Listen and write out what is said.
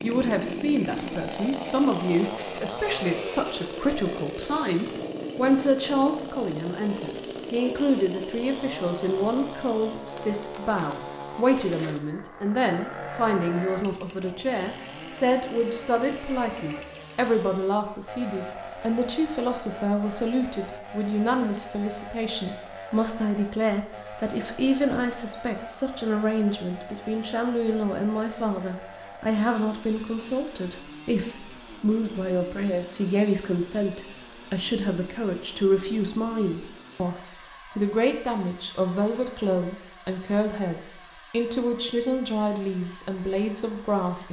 You would have seen that person, some of you, especially at such a critical time." When Sir Charles Collingham entered, he included the three officials in one cold, stiff bow, waited a moment, and then, finding he was not offered a chair, said with studied politeness: everybody laughed as he did, and the two philosophers were saluted with unanimous felicitations. Must I declare that if even I suspect such an arrangement between Chanlouineau and my father, I have not been consulted? If, moved by your prayers, he gave his consent, I should have the courage to refuse mine. Was, to the great damage of velvet clothes and curled heads, into which little dried leaves and blades of grass